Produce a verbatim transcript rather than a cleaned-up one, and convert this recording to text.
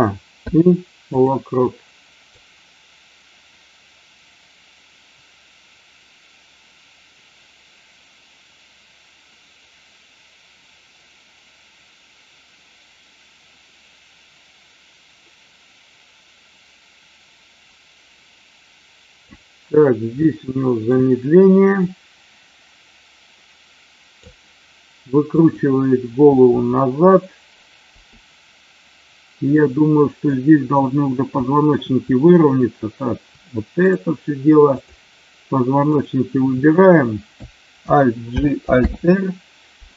и локрут. Так, здесь у нас замедление. Выкручивает голову назад. Я думаю, что здесь должны уже позвоночники выровняться. Так, вот это все дело. Позвоночники выбираем. Alt-G, Alt-R.